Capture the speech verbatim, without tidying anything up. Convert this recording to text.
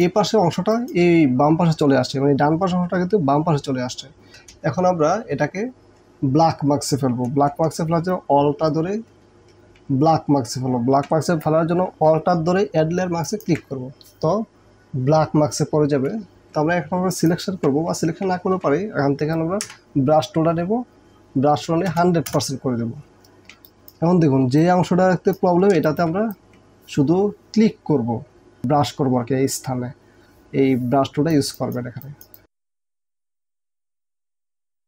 এই পাশের অংশটা এই বাম পাশে চলে আসছে, মানে ডান পাশের অংশটা কিন্তু বাম পাশে চলে আসছে। এখন আমরা এটাকে ব্ল্যাক মার্কসে ফেলবো। ব্ল্যাক মার্কসে ফেলার জন্য অলটা ধরে ব্ল্যাক মার্কসে ফেলবো। ব্ল্যাক মার্কসে ফেলার জন্য অলটার ধরে অ্যাড লেয়ার মার্কসে ক্লিক করব, তো ব্ল্যাক মার্কসে পড়ে যাবে। তো আমরা এখন আমরা সিলেকশন করবো, বা সিলেকশন না করতে পারি, এখান থেকে আমরা ব্রাশ টুলটা নেব, ব্রাশ টুল নিয়ে হান্ড্রেড পার্সেন্ট করে দেবো। এখন দেখুন যে অংশটা দেখতে প্রবলেম, এটাতে আমরা শুধু ক্লিক করব, ব্রাশ করবো আর কি, এই স্থানে এই ব্রাশ টুলটা ইউজ করবেন এখানে।